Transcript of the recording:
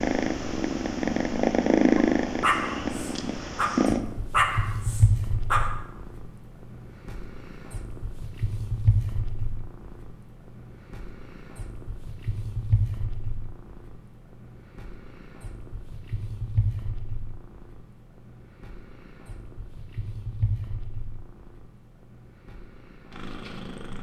(no speech)